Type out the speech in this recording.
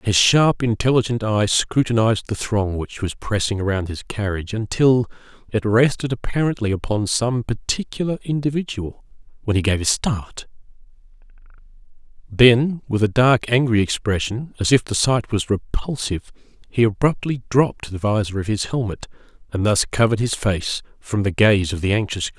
His sharp, intelligent eye scrutinized the throng which was pressing around his carriage until it rested apparently upon some particular individual, when he gave a start. Then, with a dark, angry expression, as if the sight was repulsive, he abruptly dropped the visor of his helmet, and thus covered his face from the gaze of the anxious